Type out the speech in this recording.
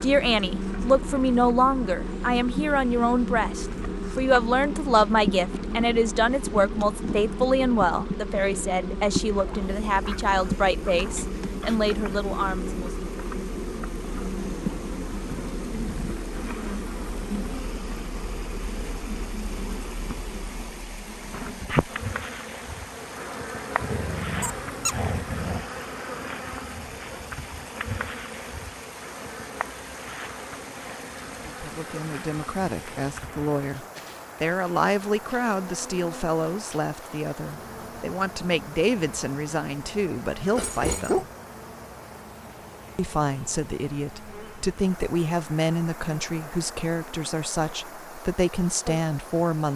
Dear Annie, look for me no longer. I am here on your own breast. For you have learned to love my gift, and it has done its work most faithfully and well, the fairy said, as she looked into the happy child's bright face and laid her little arms most. Republican or Democratic? Asked the lawyer. They're a lively crowd, the Steele fellows, laughed the other. They want to make Davidson resign too, but he'll fight them. Be fine, said the idiot. To think that we have men in the country whose characters are such that they can stand 4 months